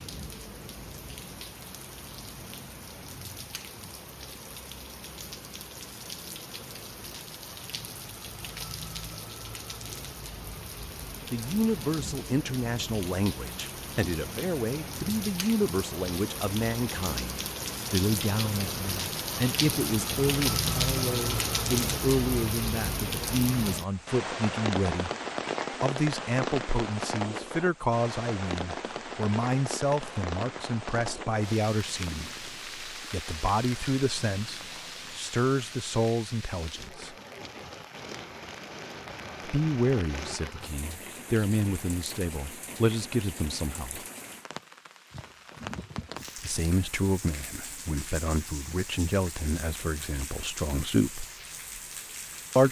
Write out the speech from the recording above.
The universal international language, and in a fair way to be the universal language of mankind. They lay down that night, and if it was early the morrow, it was earlier than that the queen was on foot making ready. Of these ample potencies, fitter cause I ween, were mine self the marks impressed by the outer scene. Yet the body through the sense stirs the soul's intelligence. Be wary, said the king. There are men within the stable. Let us get at them somehow. The same is true of man, when fed on food rich in gelatin, as for example strong soup. Large